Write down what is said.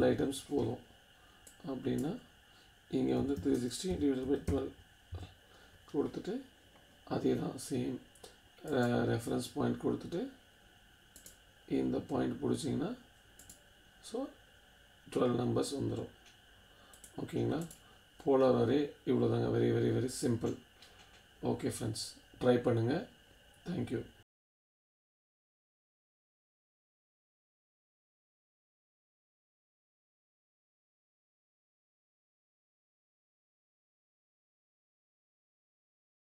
items போதும் அப்படின்னா இங்கே வந்து 360 divided by 12 கொடுத்துட்டு அதே தான் சேம் ரெஃபரன்ஸ் பாயிண்ட் கொடுத்துட்டு இந்த பாயிண்ட் பிடிச்சிங்கன்னா ஸோ 12 நம்பர்ஸ் வந்துடும் ஓகேங்களா போலார் அரே இவ்வளோதாங்க very very very simple okay friends try பண்ணுங்கள் தேங்க்யூ